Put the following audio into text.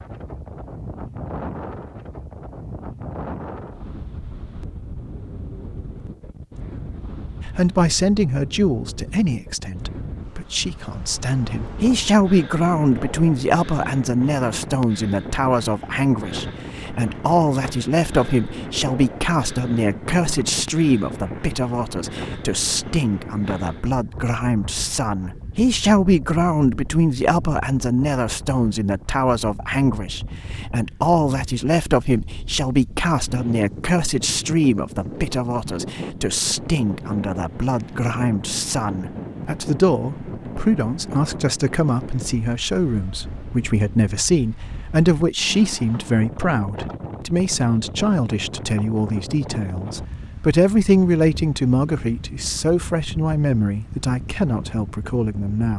And by sending her jewels to any extent, but she can't stand him. He shall be ground between the upper and the nether stones in the towers of anguish, and all that is left of him shall be cast on the accursed stream of the bitter waters, to stink under the blood-grimed sun. He shall be ground between the upper and the nether stones in the towers of anguish, and all that is left of him shall be cast on the accursed stream of the bitter waters, to stink under the blood-grimed sun. At the door, Prudence asked us to come up and see her showrooms, which we had never seen, and of which she seemed very proud. It may sound childish to tell you all these details, but everything relating to Marguerite is so fresh in my memory that I cannot help recalling them now.